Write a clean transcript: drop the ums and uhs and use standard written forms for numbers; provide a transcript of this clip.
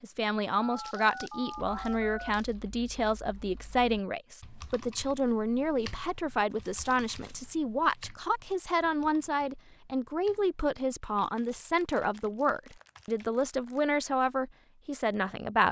His family almost forgot to eat while Henry recounted the details of the exciting race. But the children were nearly petrified with astonishment to see Watch cock his head on one side and gravely put his paw on the center of the word. The list of winners, however, he said nothing about.